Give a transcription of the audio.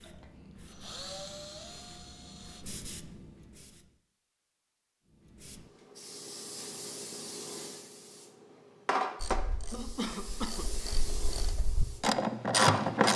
(no speech)